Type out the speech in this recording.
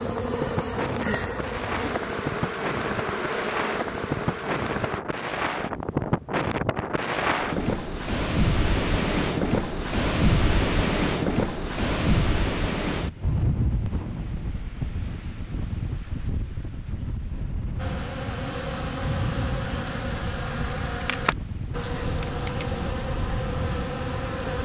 (no speech)